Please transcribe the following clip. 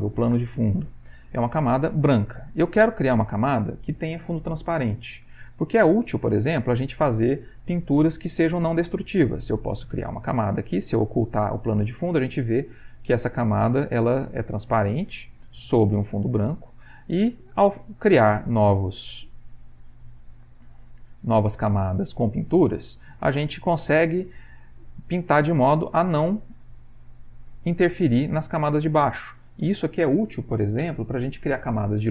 o plano de fundo, é uma camada branca. Eu quero criar uma camada que tenha fundo transparente, porque é útil, por exemplo, a gente fazer pinturas que sejam não destrutivas. Eu posso criar uma camada aqui, se eu ocultar o plano de fundo, a gente vê que essa camada ela é transparente sobre um fundo branco, e ao criar novas camadas com pinturas, a gente consegue pintar de modo a não interferir nas camadas de baixo. Isso aqui é útil, por exemplo, para a gente criar camadas de